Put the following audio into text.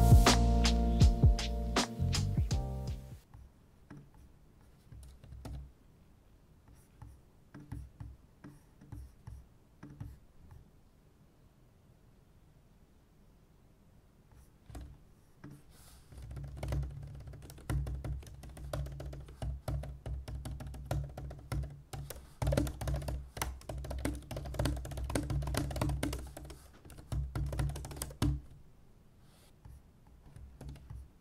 (no speech)